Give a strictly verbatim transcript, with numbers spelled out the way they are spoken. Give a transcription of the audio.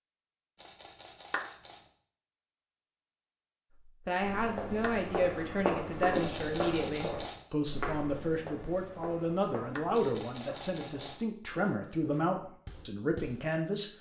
But I have no idea of returning it to Devonshire immediately. Close upon the first report followed another and louder one that sent a distinct tremor through the mountains. In ripping canvas